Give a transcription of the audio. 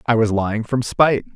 I was lying from spite.